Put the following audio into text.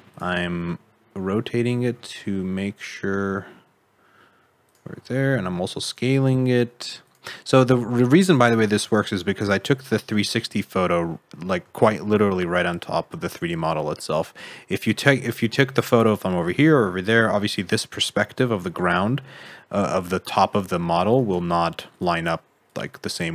I'm rotating it to make sure right there, and I'm also scaling it. So the reason, by the way, this works is because I took the 360 photo like quite literally right on top of the 3D model itself. If you took the photo from over here or over there, obviously this perspective of the ground of the top of the model will not line up like the same